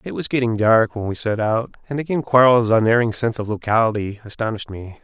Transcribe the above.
It was getting dark when we set out, and again Quarles' unerring sense of locality astonished me.